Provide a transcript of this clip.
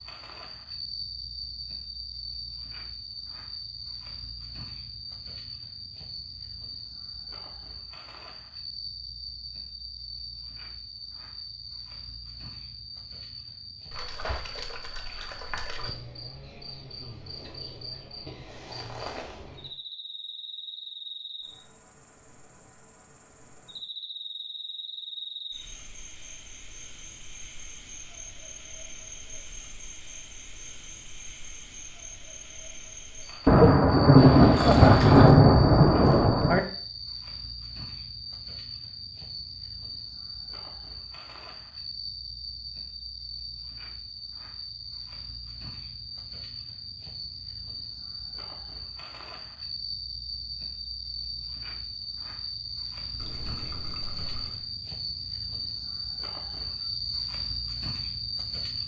(no speech)